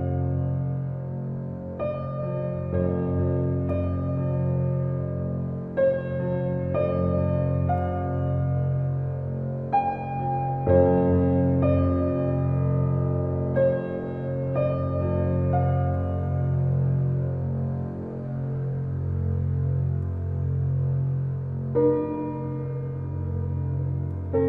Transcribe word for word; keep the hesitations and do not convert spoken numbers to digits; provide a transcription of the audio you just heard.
(no speech)